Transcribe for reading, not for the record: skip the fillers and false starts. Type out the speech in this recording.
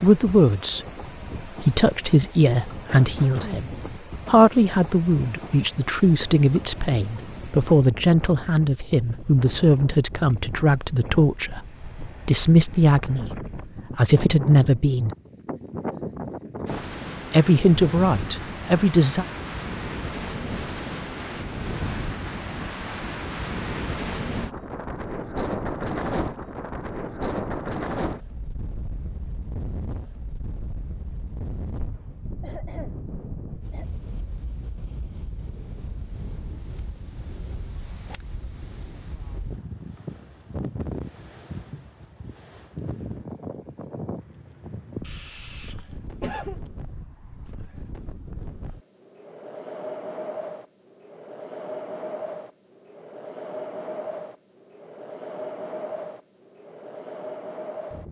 With the words, he touched his ear and healed him. Hardly had the wound reached the true sting of its pain before the gentle hand of him whom the servant had come to drag to the torture dismissed the agony as if it had never been. Every hint of right, every desire